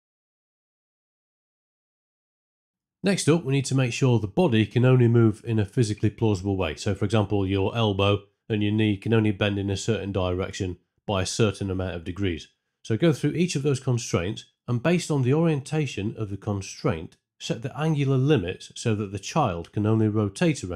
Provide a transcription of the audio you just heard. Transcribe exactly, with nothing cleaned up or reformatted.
Next up, we need to make sure the body can only move in a physically plausible way. So for example, your elbow and your knee can only bend in a certain direction by a certain amount of degrees. So go through each of those constraints, and based on the orientation of the constraint, set the angular limits so that the child can only rotate around